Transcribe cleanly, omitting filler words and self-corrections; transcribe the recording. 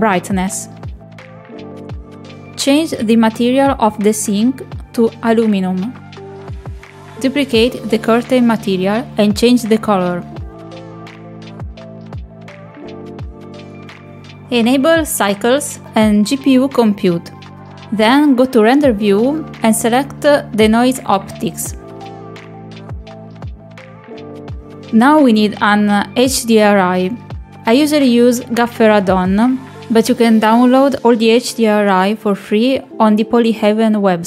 brightness. Change the material of the sink to aluminum. Duplicate the curtain material and change the color. Enable cycles and GPU compute. Then go to Render View and select the noise optics. Now we need an HDRI. I usually use Gaffer add-on, but you can download all the HDRI for free on the Polyhaven website.